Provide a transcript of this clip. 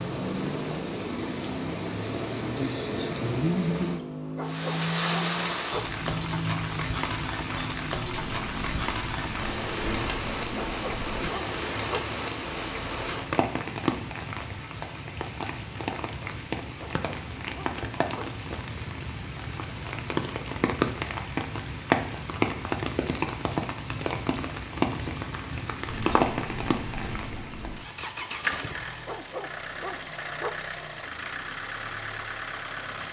(no speech)